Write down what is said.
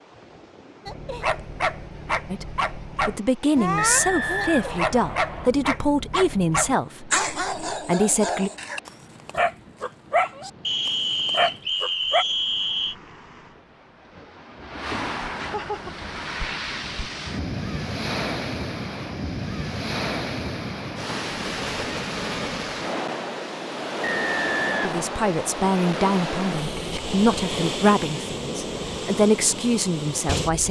But the beginning was so fearfully dull that it appalled even himself. And he said, with his pirates bearing down upon them, not of them grabbing things, and then excusing himself by saying,